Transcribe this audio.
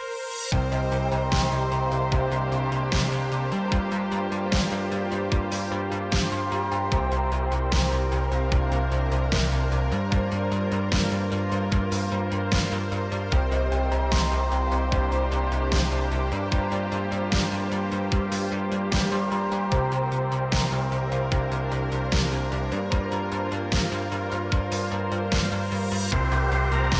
(no speech)